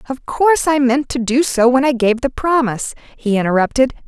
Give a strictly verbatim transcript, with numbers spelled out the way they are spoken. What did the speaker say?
"Of course I meant to do so when I gave the promise," he interrupted.